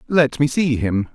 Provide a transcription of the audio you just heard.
Let me see him.